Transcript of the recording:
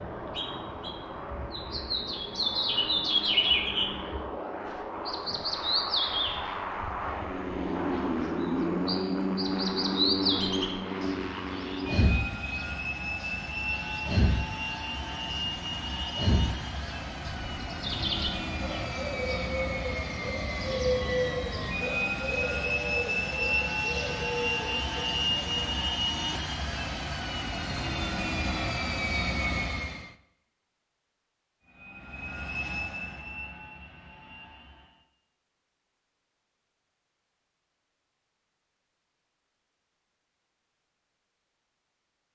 (no speech)